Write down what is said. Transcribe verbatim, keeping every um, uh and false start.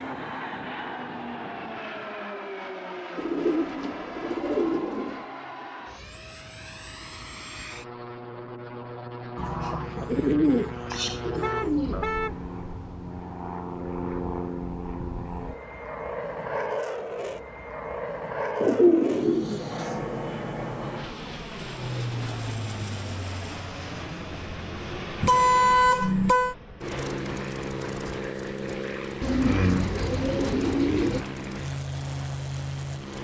(no speech)